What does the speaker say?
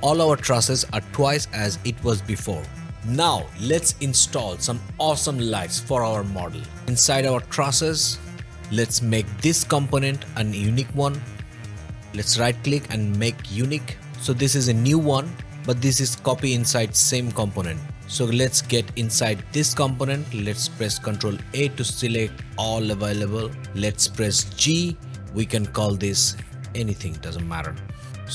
all our trusses are twice as it was before. Now let's install some awesome lights for our model. Inside our trusses, let's make this component a unique one. Let's right click and make unique. So this is a new one, but this is copy inside same component. So let's get inside this component. Let's press Ctrl A to select all available. Let's press G. We can call this anything, doesn't matter.